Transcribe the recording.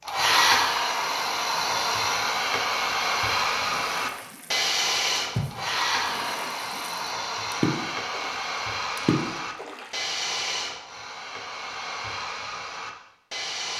(no speech)